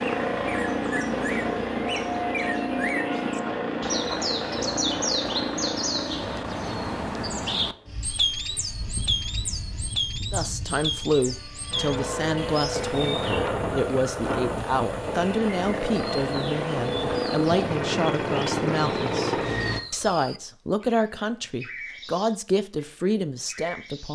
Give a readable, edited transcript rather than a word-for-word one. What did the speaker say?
Thus time flew, till the sandblast told her it was the 8th hour. Thunder now peeped over her head, and lightning shot across the mountains. Besides, look at our country. God's gift of freedom is stamped upon